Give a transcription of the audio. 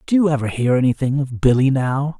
Do you ever hear anything of Billy now?